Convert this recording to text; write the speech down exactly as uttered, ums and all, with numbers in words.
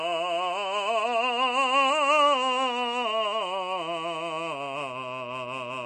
(no speech)